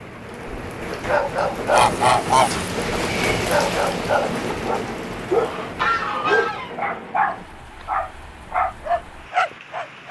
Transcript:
(no speech)